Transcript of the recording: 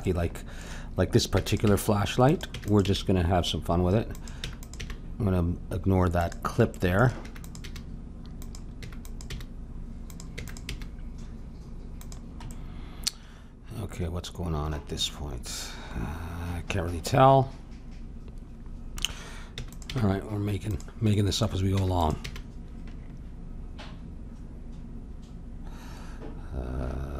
like this particular flashlight. We're just gonna have some fun with it. I'm gonna ignore that clip there. Okay, what's going on at this point? I can't really tell. All right, we're making this up as we go along.